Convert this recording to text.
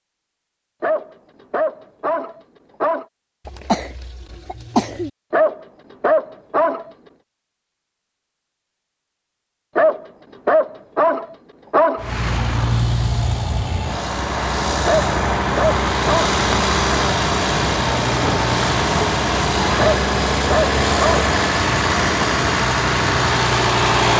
(no speech)